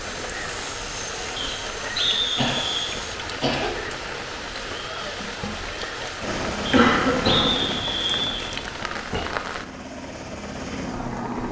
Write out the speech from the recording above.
(no speech)